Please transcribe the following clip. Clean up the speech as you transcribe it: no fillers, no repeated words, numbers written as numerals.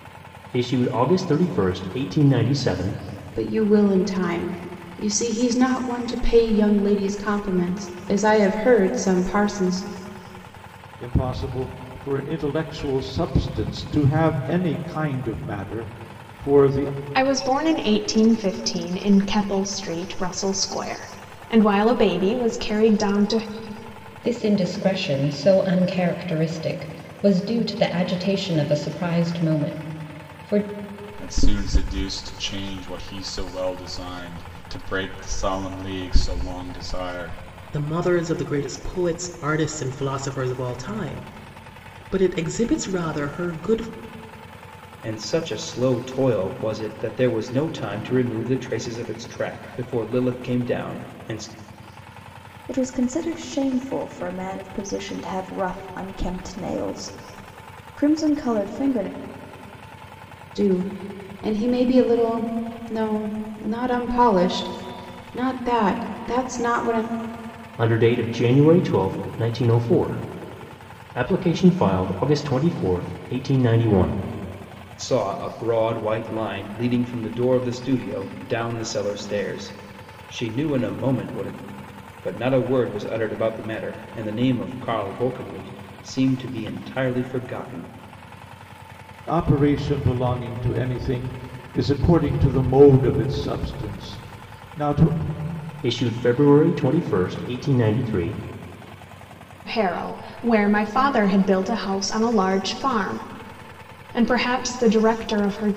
Issued August 31st, 1897. But you will in time. You see, he's not one to pay young ladies compliments, as I have heard some parsons. Impossible for an intellectual substance to have any kind of matter for the... I was born in 1815 in Keppel Street, Russell Square, and while a baby was carried down to... This indiscretion, so uncharacteristic, was due to the agitation of a surprised moment. And soon seduced to change what he so well designed, to break the solemn league so long desired. The mothers of the greatest poets, artists, and philosophers of all time. But it exhibits rather her good... And such a slow toil was it that there was no time to remove the traces of its track before Lilith came down and... It was considered shameful for a man of position to have rough, unkempt nails. Crimson-colored fingernails do, and he may be a little, no, not unpolished. Not that. That's not what I'm... Under date of January 12, 1904. Application filed August 24, 1891. Saw a broad white line leading from the door of the studio down the cellar stairs. She knew in a moment what it... But not a word was uttered about the matter, and the name of Karl Wolkenlied seemed to be entirely forgotten. Operation belonging to anything is according to the mode of its substance. Now to... Issued February 21st, 1893. Harrow, where my father had built a house on a large farm, and perhaps the director of her